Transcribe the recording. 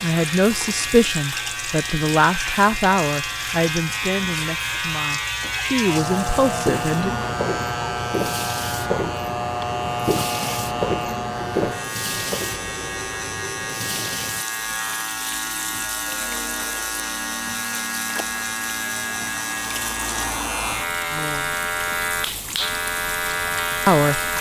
I had no suspicion that for the last half hour I had been standing next to my... She was impulsive and...